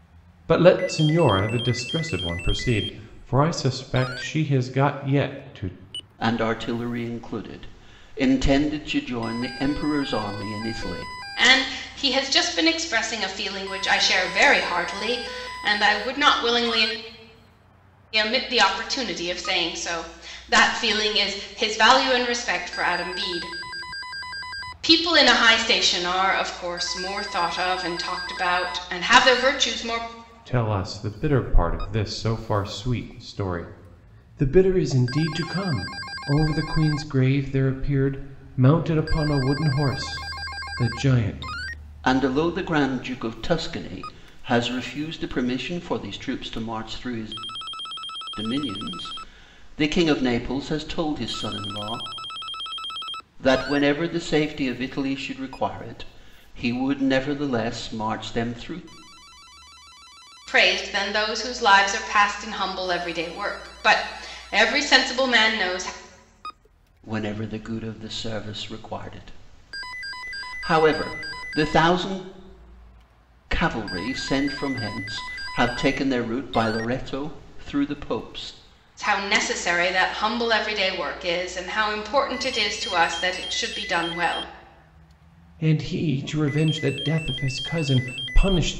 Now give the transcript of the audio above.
But let Senora the distressed one proceed, for I suspect she has got yet to... And artillery included, intended to join the Emperor's army in Italy. And he has just been expressing a feeling which I share very heartily, and I would not willingly omit the opportunity of saying so. That feeling is his value and respect for Adam Bede. People in a high station are, of course, more thought of and talked about, and have their virtues more... Tell us the bitter part of this so far sweet story. The bitter is indeed to come. Over the Queen's grave there appeared, mounted upon a wooden horse, the giant. And although the Grand Duke of Tuscany has refused the permission for these troops to march through his dominions, the King of Naples has told his son-in-law that whenever the safety of Italy should require it, he would nevertheless march them through. Praised then those whose lives are passed in humble everyday work, but every sensible man knows whenever the good of the service required it. However, the 1,000 cavalry sent from hence have taken their route by Loreto through the popes. How necessary that humble everyday work is, and how important it is to us that it should be done well. And he, to revenge the death of his cousin, punished